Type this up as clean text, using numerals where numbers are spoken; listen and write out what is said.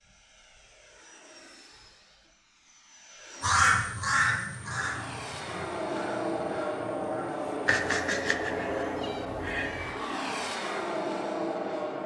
(no speech)